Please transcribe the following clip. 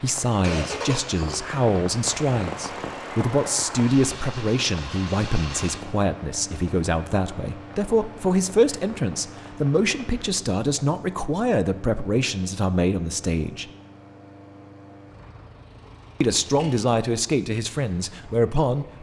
He sighs, gestures, howls, and strides. With what studious preparation he ripens his quietness if he goes out that way. Therefore, for his first entrance, the motion picture star does not require the preparations that are made on the stage. He had a strong desire to escape to his friends, whereupon,